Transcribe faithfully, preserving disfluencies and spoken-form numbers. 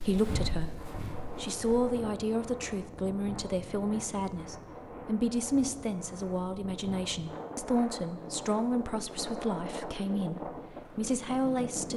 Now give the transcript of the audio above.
He looked at her. She saw the idea of the truth glimmer into their filmy sadness, and be dismissed thence as a wild imagination. Miss Thornton, strong and prosperous with life, came in. Missus Hale laced